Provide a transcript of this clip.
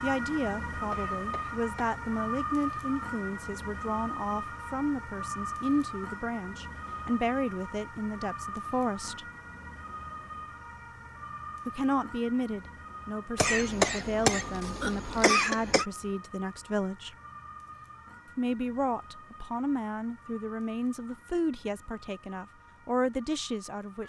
The idea, probably, was that the malignant influences were drawn off from the persons into the branch and buried with it in the depths of the forest. Who cannot be admitted. No persuasion could avail with them, and the party had to proceed to the next village. May be wrought upon a man through the remains of the food he has partaken of, or the dishes out of which